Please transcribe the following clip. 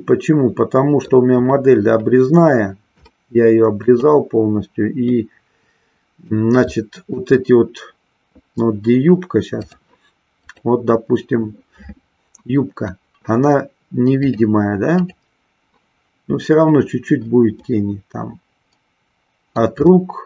Почему? Потому что у меня модель обрезная. Я ее обрезал полностью. И, значит, вот эти вот, где юбка сейчас. Вот, допустим, юбка. Она невидимая, да? Но все равно чуть-чуть будет тени там от рук.